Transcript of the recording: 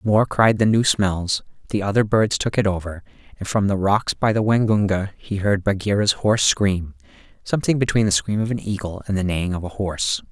More cried the new smells. The other birds took it over, and from the rocks by the Wengunga he heard Bagheera's hoarse scream, something between the scream of an eagle and the neighing of a horse.